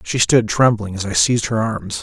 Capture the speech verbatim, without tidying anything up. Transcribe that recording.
She stood trembling as I seized her arms.